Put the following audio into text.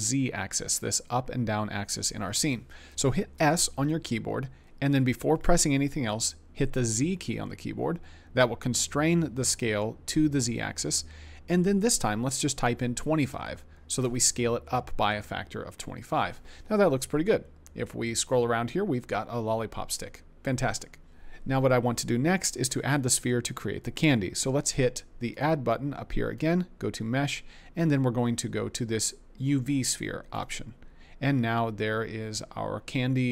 Z-axis, this up and down axis in our scene. So hit S on your keyboard, and then before pressing anything else, hit the Z key on the keyboard. That will constrain the scale to the Z-axis. And then this time, let's just type in 25 so that we scale it up by a factor of 25. Now that looks pretty good. If we scroll around here, we've got a lollipop stick. Fantastic. Now what I want to do next is to add the sphere to create the candy. So let's hit the Add button up here again, go to Mesh, and then we're going to go to this UV sphere option. And now there is our candy